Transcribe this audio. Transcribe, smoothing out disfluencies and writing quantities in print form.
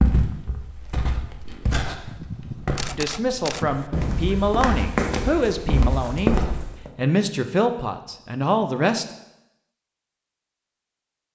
Dismissal from P. Maloney. Who is P. Maloney? And Mr. Philpotts, and all the rest